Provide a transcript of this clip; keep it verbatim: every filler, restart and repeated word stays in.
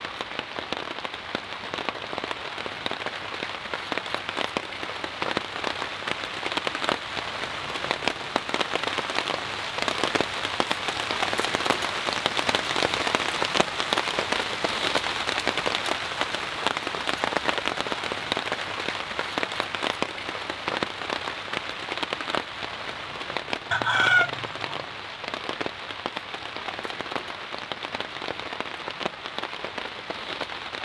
(no speech)